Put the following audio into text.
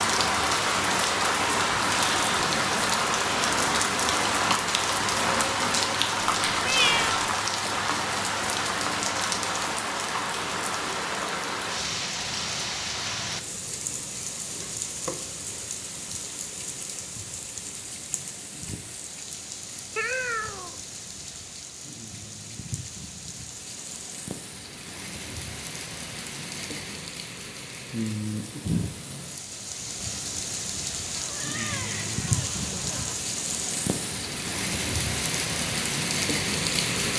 (no speech)